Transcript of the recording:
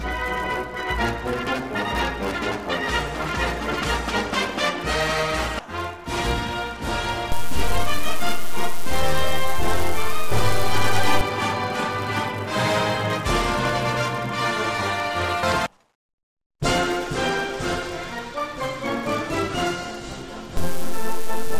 (no speech)